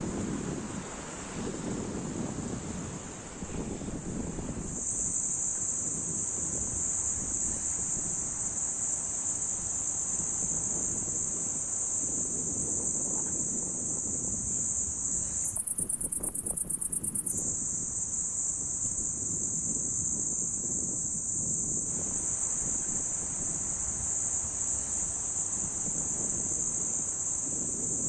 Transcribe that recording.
(no speech)